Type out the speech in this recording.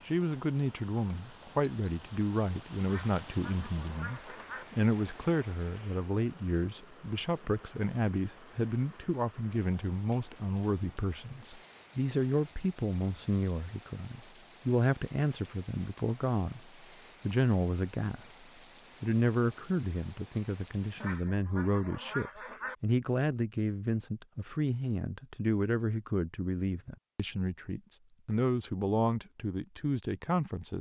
She was a good-natured woman, quite ready to do right when it was not too inconvenient, and it was clear to her that of late years bishoprics and abbeys had been too often given to most unworthy persons. "These are your people, Monseigneur," he cried. "You will have to answer for them before God." The general was aghast. It had never occurred to him to think of the condition of the men who rowed his ships, and he gladly gave Vincent a free hand to do whatever he could to relieve them. Mission retreats, and those who belonged to the Tuesday conferences